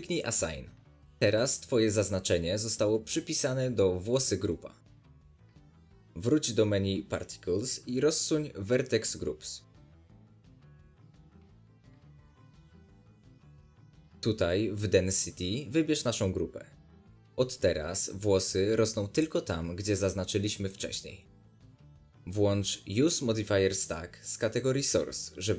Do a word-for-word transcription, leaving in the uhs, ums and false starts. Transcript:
Kliknij Assign. Teraz Twoje zaznaczenie zostało przypisane do włosy grupa. Wróć do menu Particles i rozsuń Vertex Groups. Tutaj w Density wybierz naszą grupę. Od teraz włosy rosną tylko tam, gdzie zaznaczyliśmy wcześniej. Włącz Use Modifier Stack z kategorii Source, żeby